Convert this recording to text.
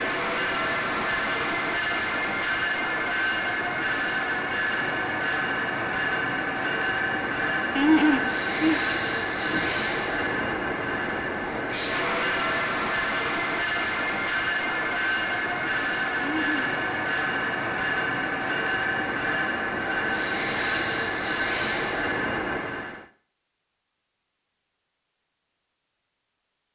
(no speech)